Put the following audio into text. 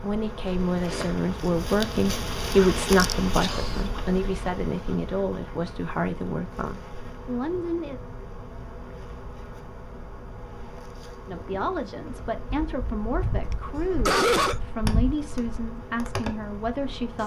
When he came when his servants were working, he would snap and bite at them, and if he said anything at all, it was to hurry the work on. London is no theologians, but anthropomorphic, crude, from Lady Susan asking her whether she felt